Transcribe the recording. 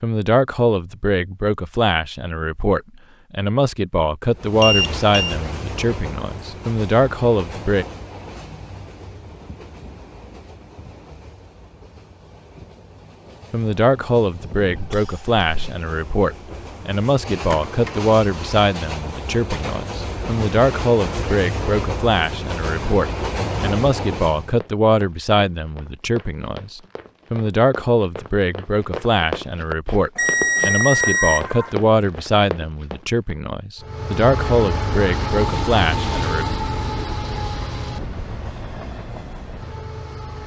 From the dark hull of the brig broke a flash and a report, and a musket ball cut the water beside them with a chirping noise. From the dark hull of the brig broke a flash and a report, and a musket ball cut the water beside them with a chirping noise. From the dark hull of the brig broke a flash and a report, and a musket ball cut the water beside them with a chirping noise. From the dark hull of the brig broke a flash and a report, and a musket ball cut the water beside them with a chirping noise. The dark hull of the brig broke a flash and a report.